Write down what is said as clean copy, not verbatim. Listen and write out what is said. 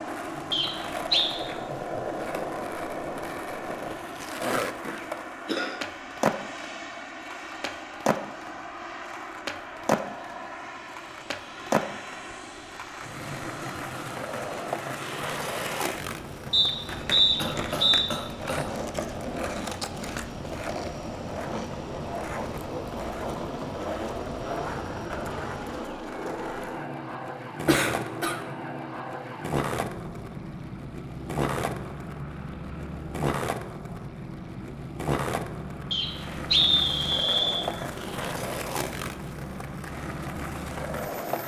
(no speech)